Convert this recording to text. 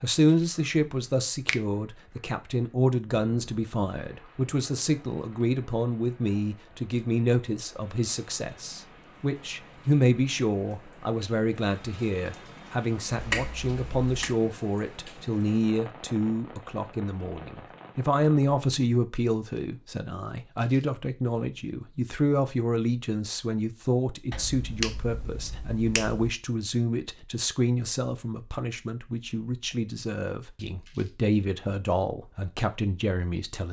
As soon as the ship was thus secured, the captain ordered guns to be fired, which was the signal agreed upon with me to give me notice of his success; which, you may be sure, I was very glad to hear, having sat watching upon the shore for it till near 2 o'clock in the morning. "If I am the officer you appeal to," said I do not acknowledge you. You threw off your allegiance when you thought it suited your purpose, and you now wish to resume it to screen yourself from a punishment which you richly deserve, with David her doll, and Captain Jeremy's telegram.